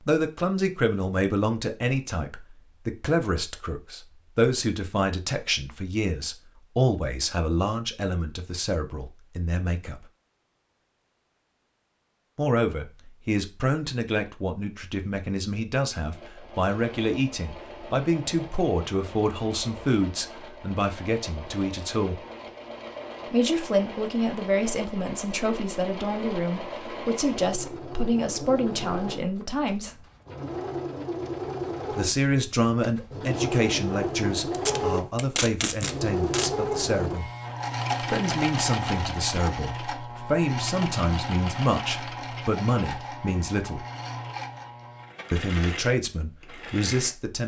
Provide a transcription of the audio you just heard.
Though the clumsy criminal may belong to any type, the cleverest crooks, those who defy detection for years, always have a large element of the cerebral in their makeup. Moreover, he is prone to neglect what nutritive mechanism he does have by irregular eating, by being too poor to afford wholesome foods, and by forgetting to eat at all. Major Flint, looking at the various implements and trophies that adorned the room, would suggest putting a sporting challenge in the Times. The serious drama and education lectures are other favourite entertainments of the cerebral. Friends mean something to the cerebral. Fame sometimes means much, but money means little. With him, the tradesman resists the temptation